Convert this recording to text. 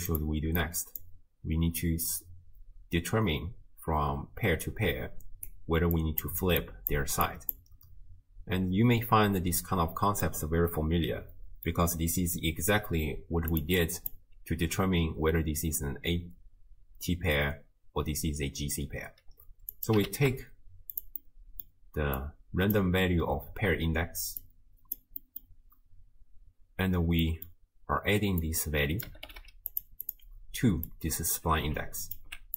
should we do next? We need to determine from pair to pair whether we need to flip their side. And you may find this kind of concepts very familiar, because this is exactly what we did to determine whether this is an AT pair or this is a GC pair. So we take the random value of pair index, and we are adding this value to this spline index.